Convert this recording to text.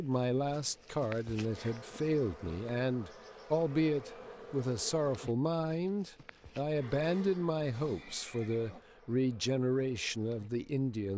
my last card and it had failed me, and, albeit with a sorrowful mind, I abandoned my hopes for the regeneration of the Indians